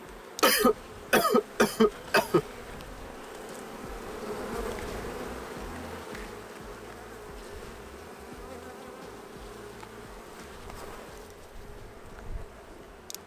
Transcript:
(no speech)